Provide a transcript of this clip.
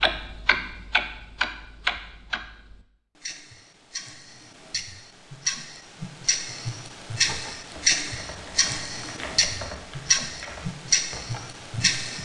(no speech)